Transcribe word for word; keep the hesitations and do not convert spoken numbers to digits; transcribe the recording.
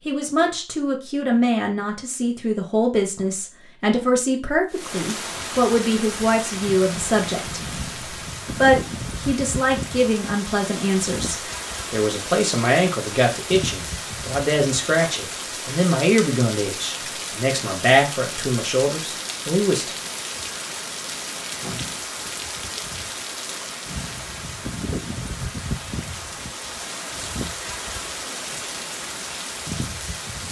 He was much too acute a man not to see through the whole business and to foresee perfectly what would be his wife's view of the subject. But he disliked giving unpleasant answers. There was a place on my ankle that got to itching, but I dasn't scratch it. And then my ear begun to itch. Next my back, right between my shoulders. And he was...